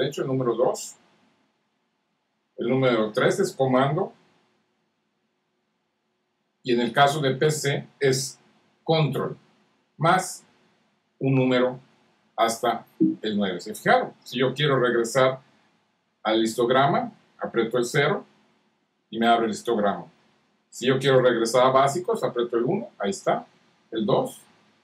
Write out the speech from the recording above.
De hecho, el número 2. El número 3 es comando. Y en el caso de PC es control, más un número hasta el 9. ¿Se fijaron? Si yo quiero regresar al histograma, aprieto el 0 y me abre el histograma. Si yo quiero regresar a básicos, aprieto el 1, ahí está, el 2,